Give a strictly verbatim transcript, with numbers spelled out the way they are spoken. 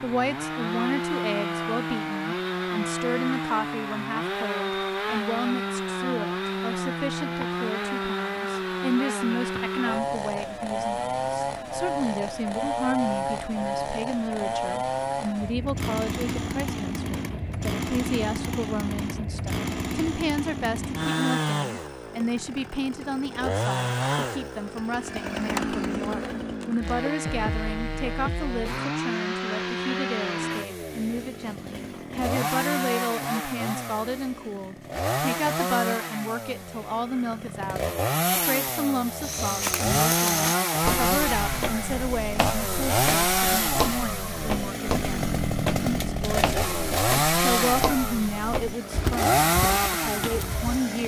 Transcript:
The whites of one or two eggs well beaten and stirred in the coffee when half cold and well mixed through it are sufficient to clear two pounds, and is the most economical way of using eggs. Certainly there seemed little harmony between this pagan literature and the medieval colleges of Christminster that ecclesiastical Romans and stuff. Tin pans are best to keep milk in, and they should be painted on the outside to keep them from rusting when they are put in water. When the butter is gathering, take off the lid of the churn to let the heated air escape and move it gently. Have your butter ladle and pan scalded and cooled. Take out the butter and work it till all the milk is out. Scrape some lumps of salt and cover it up and set away in a cool place until morning, then work it again. It's gorgeous. So welcome whom now it would spurn if I wait twenty years.